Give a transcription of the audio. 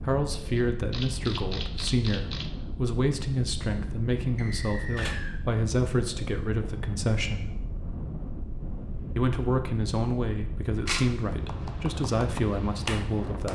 Charles feared that Mr. Gold, Sr., was wasting his strength and making himself ill by his efforts to get rid of the concession. He went to work in his own way because it seemed right, just as I feel I must lay hold of that